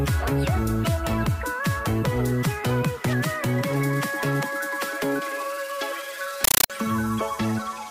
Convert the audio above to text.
(no speech)